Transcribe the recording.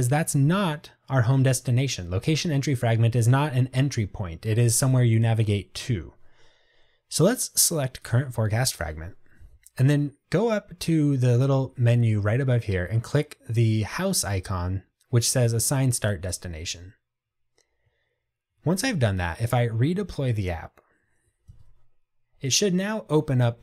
That's not our home destination. Location entry fragment is not an entry point. It is somewhere you navigate to. So let's select current forecast fragment and then go up to the little menu right above here and click the house icon, which says assign start destination. Once I've done that, if I redeploy the app, it should now open up